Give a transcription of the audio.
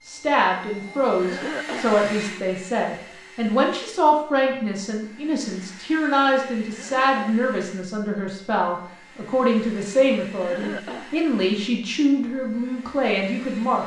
stabbed and froze, so at least they said. And when she saw frankness and innocence tyrannized into sad nervousness under her spell, according to the same authority, inly she chewed her blue clay, and you could mark